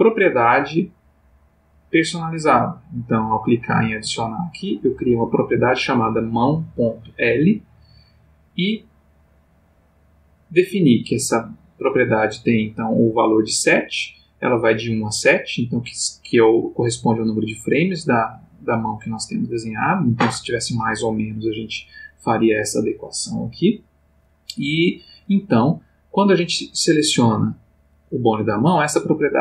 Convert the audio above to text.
propriedade personalizada. Então, ao clicar em adicionar aqui, eu crio uma propriedade chamada mão.l e definir que essa propriedade tem então o valor de 7, ela vai de 1 a 7, então que corresponde ao número de frames da mão que nós temos desenhado. Então, se tivesse mais ou menos, a gente faria essa adequação aqui. E então, quando a gente seleciona o bone da mão, essa propriedade